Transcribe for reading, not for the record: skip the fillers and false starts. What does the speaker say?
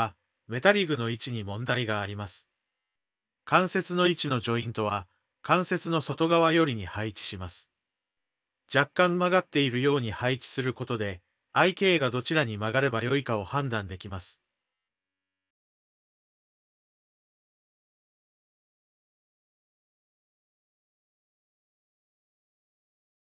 メタリグの位置に問題があります。関節の位置のジョイントは関節の外側よりに配置します。若干曲がっているように配置することで、IK がどちらに曲がればよいかを判断できます。